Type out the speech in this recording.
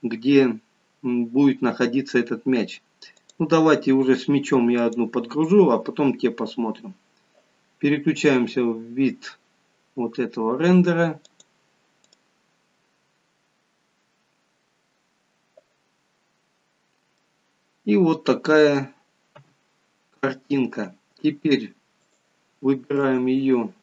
где будет находиться этот мяч. Ну давайте уже с мячом я одну подгружу, а потом те посмотрим. Переключаемся в вид вот этого рендера. И вот такая картинка. Теперь выбираем ее